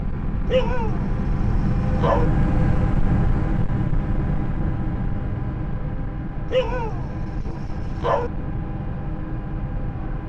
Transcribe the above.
(no speech)